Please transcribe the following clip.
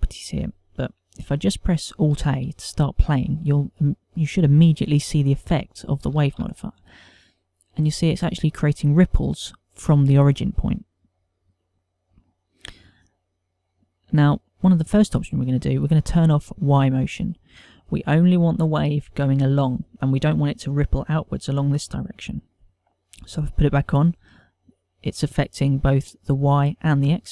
properties here, but if I just press Alt-A to start playing, you should immediately see the effect of the wave modifier. And you see it's actually creating ripples from the origin point. Now, one of the first options we're going to do, we're going to turn off Y motion. We only want the wave going along, and we don't want it to ripple outwards along this direction. So I've put it back on. It's affecting both the Y and the X